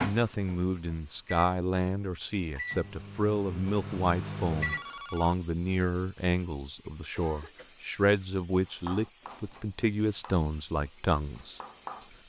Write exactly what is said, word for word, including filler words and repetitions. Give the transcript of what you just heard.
Nothing moved in sky, land, or sea except a frill of milk-white foam along the nearer angles of the shore, shreds of which licked with contiguous stones like tongues.